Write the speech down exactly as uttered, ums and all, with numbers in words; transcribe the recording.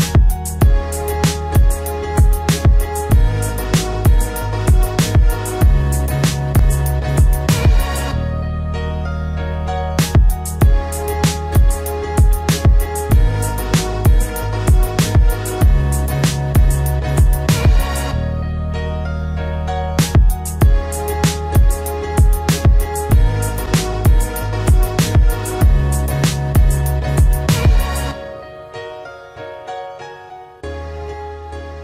(no speech)